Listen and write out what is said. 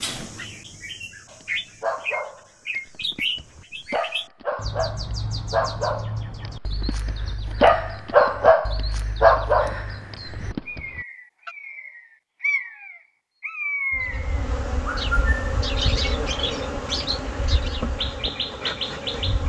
(no speech)